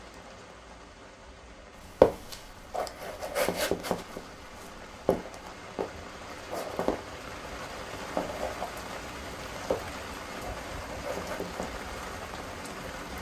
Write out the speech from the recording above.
(no speech)